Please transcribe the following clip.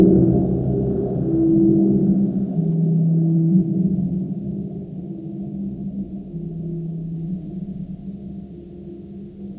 (no speech)